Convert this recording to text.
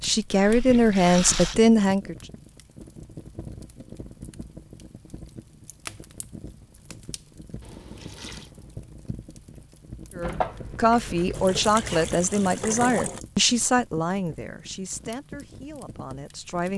She carried in her hands a tin handkerchief. Coffee or chocolate as they might desire. She sat lying there. She stamped her heel upon it, striving